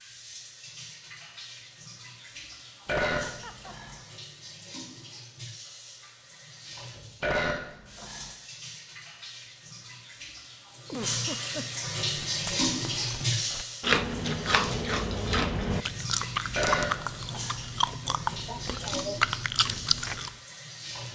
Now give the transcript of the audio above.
(no speech)